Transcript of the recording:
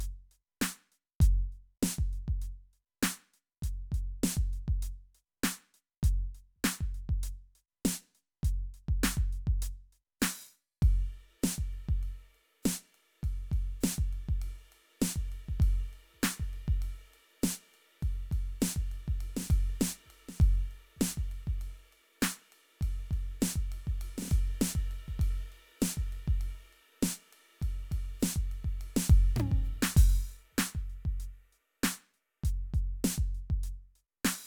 (no speech)